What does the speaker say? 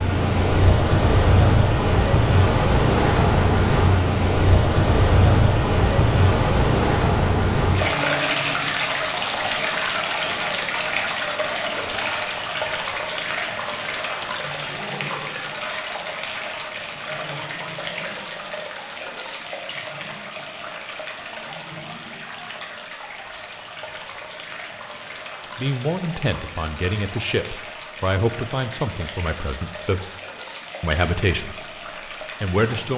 being more intent upon getting at the ship, where I hope to find something for my present my habitation, and where to store